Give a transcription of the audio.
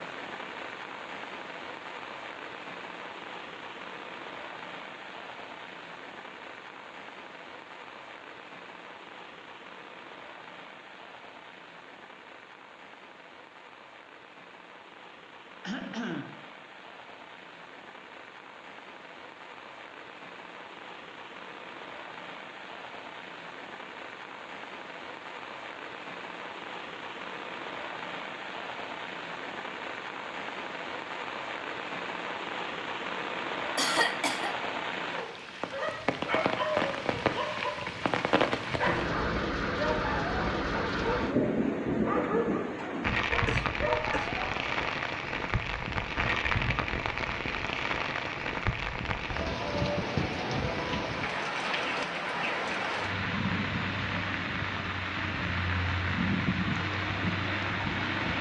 (no speech)